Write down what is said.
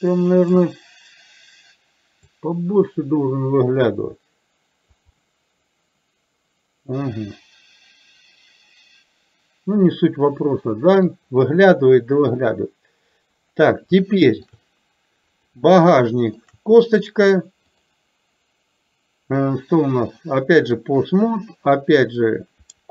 Там, наверное, побольше должен выглядывать. Ага. Ну, не суть вопроса, да? Выглядывает, да выглядывает. Так, теперь багажник. Косточка. Что у нас? Опять же, постмод. Опять же,